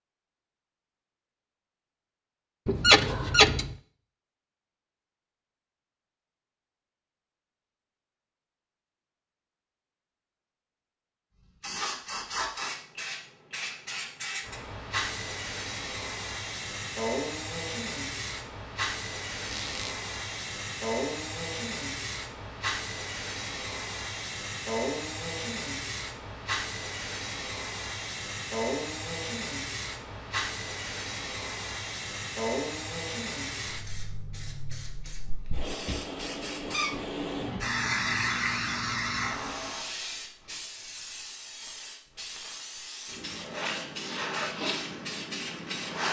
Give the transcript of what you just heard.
(no speech)